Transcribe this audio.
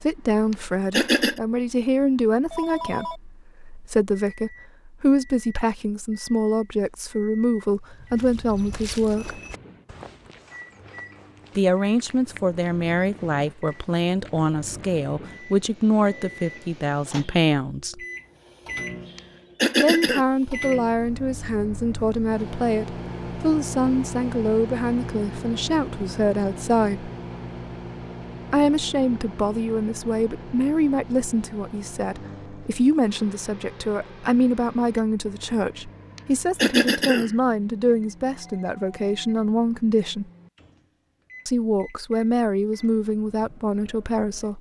"Sit down, Fred. I'm ready to hear and do anything I can," said the vicar, who was busy packing some small objects for removal and went on with his work. The arrangements for their married life were planned on a scale which ignored the £50,000. Then Karen put the lyre into his hands and taught him how to play it, till the sun sank low behind the cliff and a shout was heard outside. "I am ashamed to bother you in this way, but Mary might listen to what you said. If you mentioned the subject to her, I mean about my going into the church. He says that he would turn his mind to doing his best in that vocation on one condition." He walks where Mary was moving without bonnet or parasol.